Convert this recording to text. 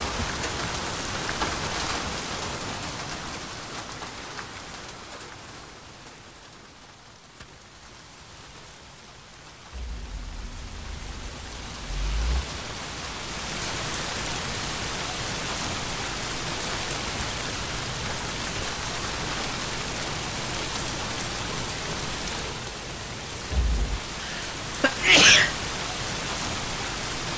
(no speech)